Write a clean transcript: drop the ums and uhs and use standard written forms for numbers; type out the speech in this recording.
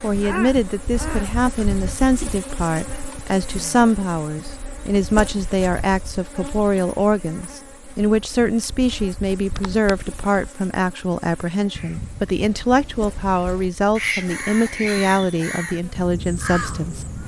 For he admitted that this could happen in the sensitive part as to some powers, inasmuch as they are acts of corporeal organs, in which certain species may be preserved apart from actual apprehension. But the intellectual power results from the immateriality of the intelligent substance.